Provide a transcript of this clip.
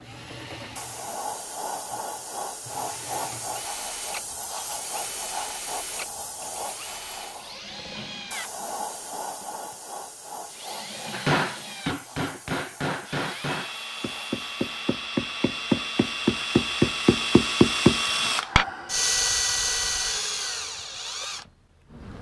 (no speech)